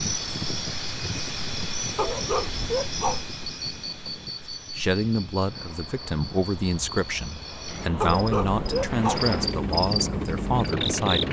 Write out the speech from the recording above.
shedding the blood of the victim over the inscription, and vowing not to transgress the laws of their father Poseidon.